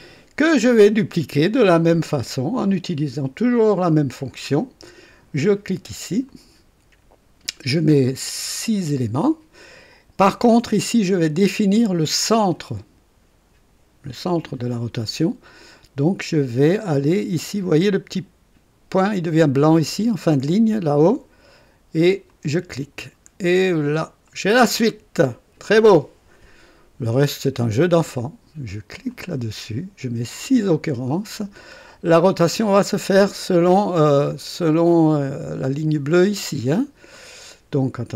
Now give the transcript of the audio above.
que je vais dupliquer de la même façon en utilisant toujours la même fonction. Je clique ici, je mets 6 éléments. Par contre, ici, je vais définir le centre de la rotation. Donc, je vais aller ici, vous voyez le petit point, il devient blanc ici, en fin de ligne, là-haut. Et je clique. Et là, j'ai la suite. Très beau. Le reste, c'est un jeu d'enfant. Je clique là-dessus, je mets 6 occurrences. La rotation va se faire selon la ligne bleue ici. Hein. Donc,